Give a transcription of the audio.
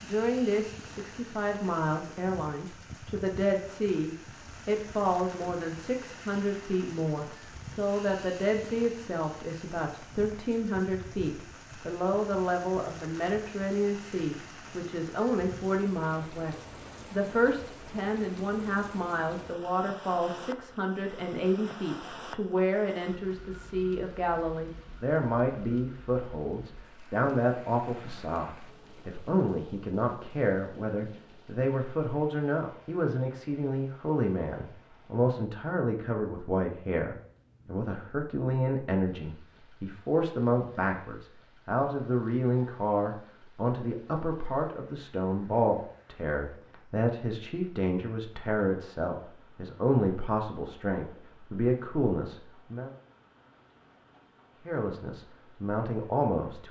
During this 65 miles airline to the Dead Sea, it falls more than 600 feet more, so that the Dead Sea itself is about 1,300 feet below the level of the Mediterranean Sea, which is only 40 miles west. The first 10½ miles the water falls 680 feet to where it enters the Sea of Galilee. There might be footholds down that awful facade, if only he could not care whether they were footholds or no. He was an exceedingly holy man, almost entirely covered with white hair, and with a Herculean energy he forced the monk backwards out of the reeling car onto the upper part of the stone ball-terre. That his chief danger was terror itself. His only possible strength would be a coolness, carelessness amounting almost to